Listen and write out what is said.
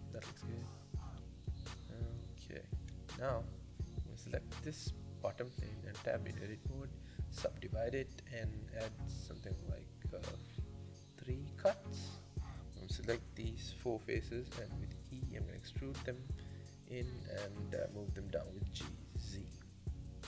That looks good. Okay, now we select this bottom plane and tap in edit mode, subdivide it and add something like 3 cuts. Select these 4 faces and with E I'm going to extrude them in and move them down with Z.